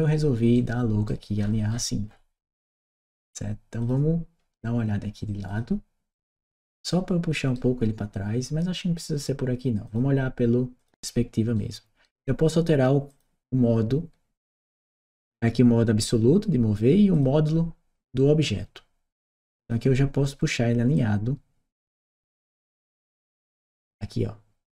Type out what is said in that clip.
eu resolvi dar a louca aqui e alinhar assim, certo? Então vamos dar uma olhada aqui de lado, só para eu puxar um pouco ele para trás, mas acho que não precisa ser por aqui não. Vamos olhar pela perspectiva mesmo. Eu posso alterar o modo, aqui o modo absoluto de mover e o módulo do objeto. Então aqui eu já posso puxar ele alinhado. Aqui, ó.